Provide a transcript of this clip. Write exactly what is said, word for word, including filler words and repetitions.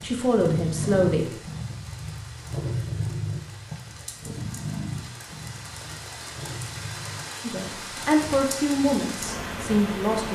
She followed him slowly. And for a few moments seemed lost